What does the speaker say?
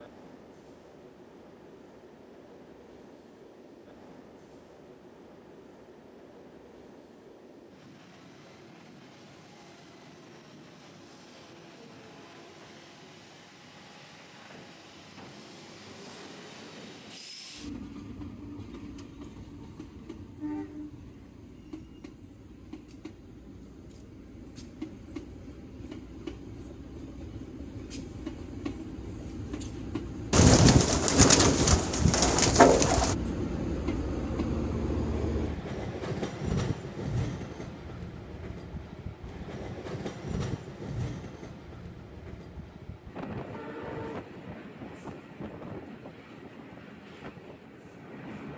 (no speech)